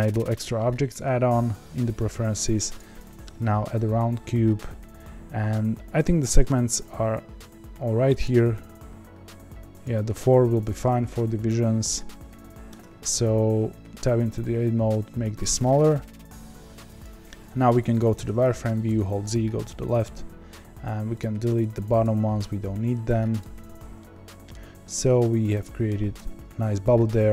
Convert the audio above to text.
Enable extra objects add-on in the preferences. Now add a round cube, and I think the segments are all right here. Yeah, the 4 will be fine for divisions. So tab into the edit mode, make this smaller. Now we can go to the wireframe view, hold Z, go to the left, and we can delete the bottom ones, we don't need them. So we have created a nice bubble there.